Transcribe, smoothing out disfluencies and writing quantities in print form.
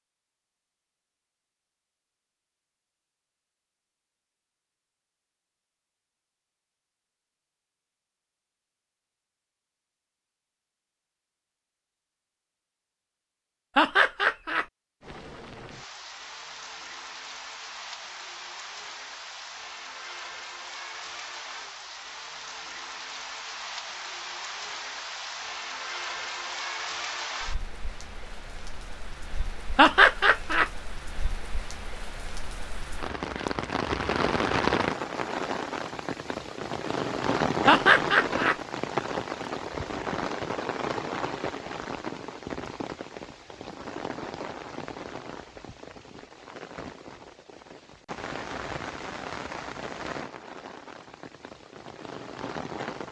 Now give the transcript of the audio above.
(no speech)